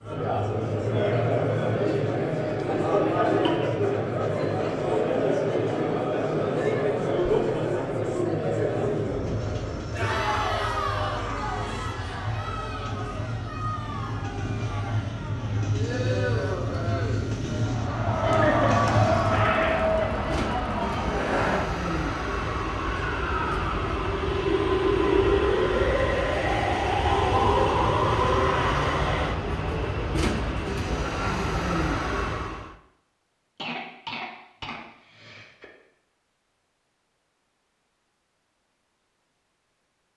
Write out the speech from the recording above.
(no speech)